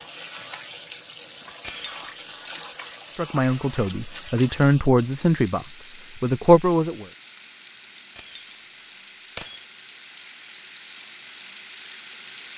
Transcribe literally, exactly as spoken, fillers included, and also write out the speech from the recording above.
struck my Uncle Toby as he turned towards the sentry box, where the corporal was at work.